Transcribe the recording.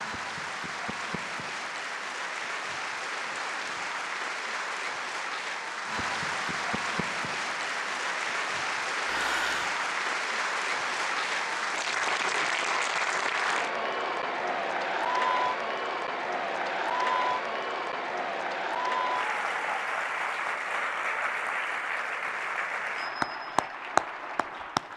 (no speech)